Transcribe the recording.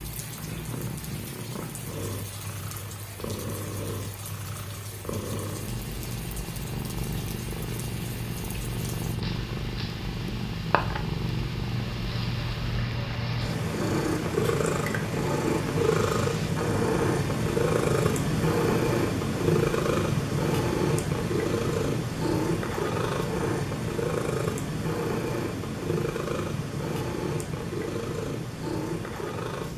(no speech)